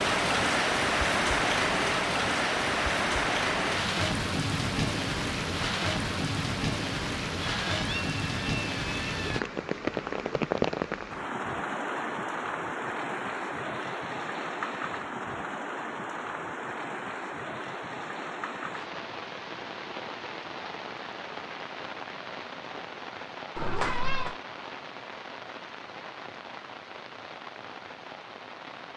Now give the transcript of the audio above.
(no speech)